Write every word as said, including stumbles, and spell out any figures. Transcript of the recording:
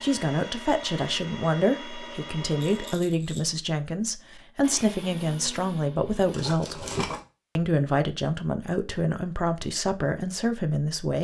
"She's gone out to fetch it, I shouldn't wonder," he continued, alluding to Missus Jenkins, and sniffing again strongly, but without result. To invite a gentleman out to an impromptu supper and serve him in this way